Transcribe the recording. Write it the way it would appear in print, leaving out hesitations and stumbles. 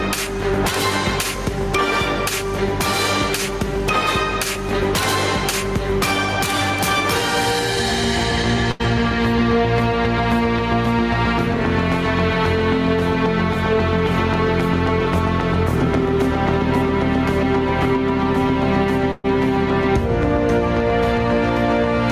(no speech)